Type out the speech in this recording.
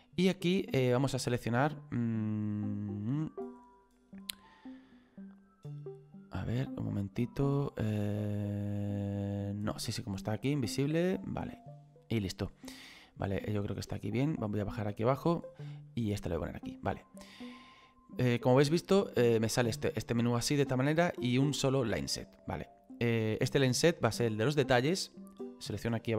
Y aquí vamos a seleccionar... A ver, un momentito. No, sí, como está aquí, invisible. Vale, y listo. Vale, yo creo que está aquí bien. Voy a bajar aquí abajo y este lo voy a poner aquí. Vale. Como habéis visto, me sale este menú así de esta manera y un solo line set. Vale. Este line set va a ser el de los detalles. Selecciono aquí